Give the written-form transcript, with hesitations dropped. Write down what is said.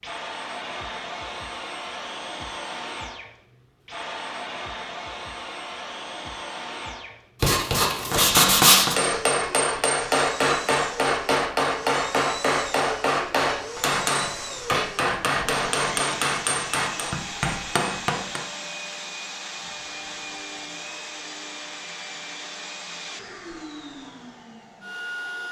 (no speech)